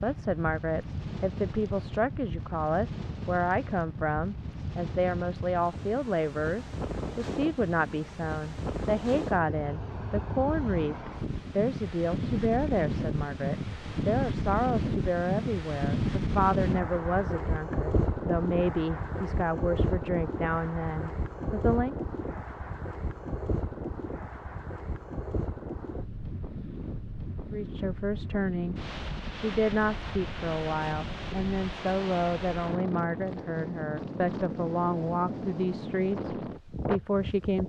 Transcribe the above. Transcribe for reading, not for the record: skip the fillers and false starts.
"But," said Margaret, "if the people struck, as you call it, where I come from, as they are mostly all field laborers, the seed would not be sown, the hay got in, the corn reaped." "There's a deal to bear there," said Margaret. "There are sorrows to bear everywhere. But Father never was a drunkard, though maybe he's got worse for drink now and then." But the length reached her first turning. She did not speak for a while, and then so low that only Margaret heard her. "Expect us a long walk through these streets before she came